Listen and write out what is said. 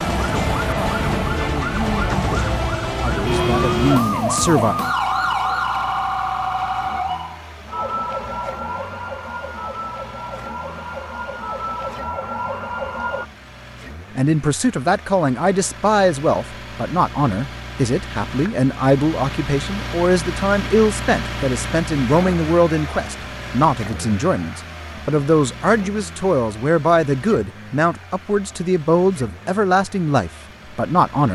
Others that of mean and servile. And in pursuit of that calling I despise wealth, but not honor. Is it, haply, an idle occupation, or is the time ill spent that is spent in roaming the world in quest, not of its enjoyments, but of those arduous toils whereby the good mount upwards to the abodes of everlasting life, but not honor?